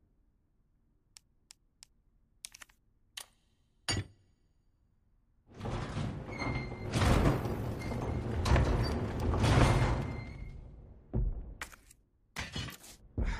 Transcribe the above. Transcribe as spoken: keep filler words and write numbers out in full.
(no speech)